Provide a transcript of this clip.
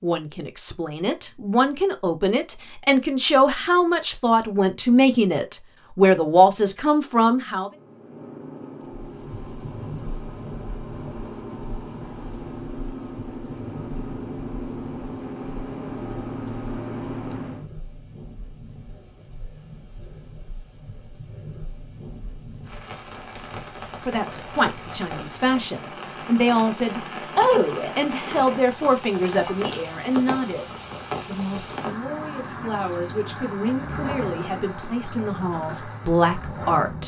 One can explain it, one can open it, and can show how much thought went to making it, where the waltzes come from, how for that's quite the Chinese fashion. And they all said, "Oh," and held their forefingers up in the air and nodded. The most glorious flowers which could ring clearly had been placed in the halls. Black art.